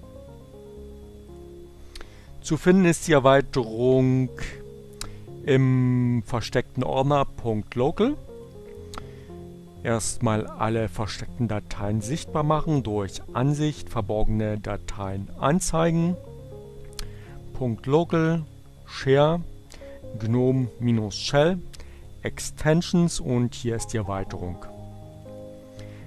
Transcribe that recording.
Zu finden ist die Erweiterung im versteckten Ordner .local. Erstmal alle versteckten Dateien sichtbar machen durch Ansicht, verborgene Dateien anzeigen. .local, Share, GNOME-Shell, Extensions und hier ist die Erweiterung.